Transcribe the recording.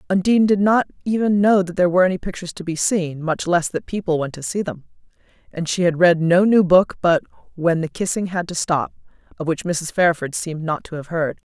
Undine did not even know that there were any pictures to be seen, much less that people went to see them. And she had read no new book but When the Kissing Had to Stop, of which Mrs. Fairford seemed not to have heard.